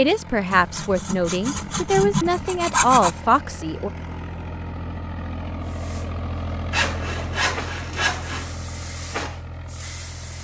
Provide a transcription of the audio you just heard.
It is perhaps worth noting that there was nothing at all foxy or